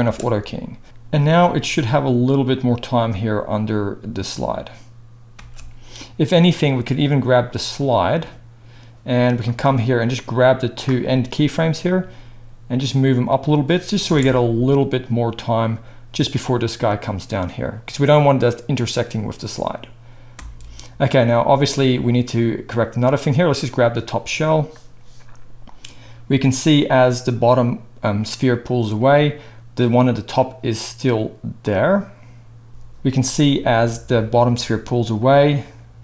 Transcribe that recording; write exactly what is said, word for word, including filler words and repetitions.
turn off auto keying. And now it should have a little bit more time here under the slide. If anything, we could even grab the slide and we can come here and just grab the two end keyframes here and just move them up a little bit, just so we get a little bit more time just before this guy comes down here, because we don't want that intersecting with the slide. Okay, now obviously we need to correct another thing here. Let's just grab the top shell. We can see as the bottom um, sphere pulls away, the one at the top is still there. We can see as the bottom sphere pulls away,